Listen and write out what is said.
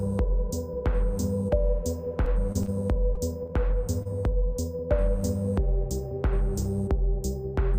(no speech)